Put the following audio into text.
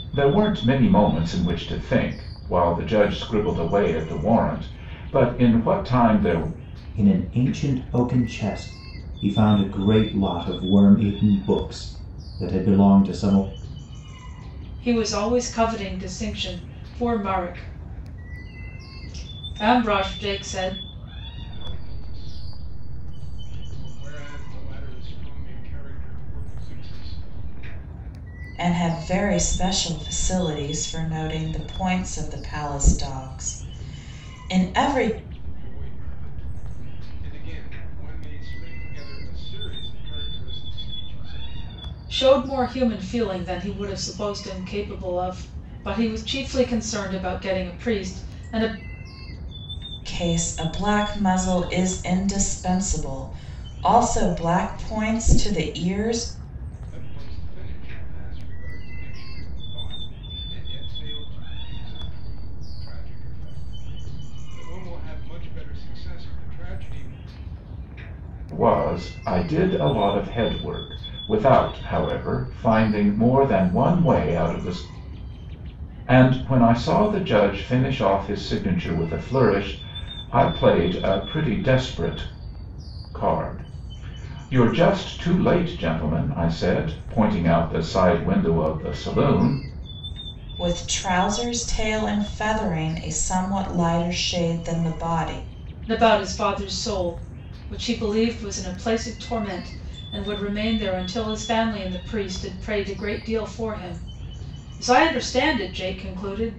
There weren't many moments in which to think, while the judge scribbled away at the warrant, but in what time there... In an ancient oaken chest, he found a great lot of worm-eaten books that had belonged to some... He was always coveting distinction for Marek. Ambrosch, Jake said. And have very special facilities for noting the points of the palace dogs. In every... Showed more human feeling than he would have supposed him capable of, but he was chiefly concerned about getting a priest and a black muzzle is indispensable. Also black points to the ears. I did a lot of head work, without, however, finding more than one way out of this. And when I saw the judge finish off his signature with a flourish, I played a pretty desperate card. "You're just too late, gentlemen," I said, pointing out the side window of the saloon. With trousers, tail, and feathering a somewhat lighter shade than the body. About his father's soul, which he believed was in a place of torment, and would remain there until his family and the priest had prayed a great deal for him. As I understand it, Jake concluded,